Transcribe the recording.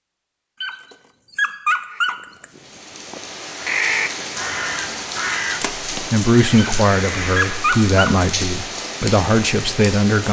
And Bruce inquired of her who that might be, or the hardships they had undergone.